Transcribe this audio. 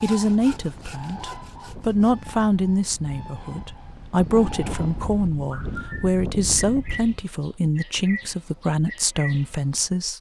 It is a native plant, but not found in this neighbourhood. I brought it from Cornwall, where it is so plentiful in the chinks of the granite stone fences.